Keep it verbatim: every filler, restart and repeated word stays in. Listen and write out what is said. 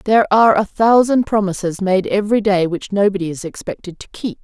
There are a thousand promises made every day which nobody is expected to keep.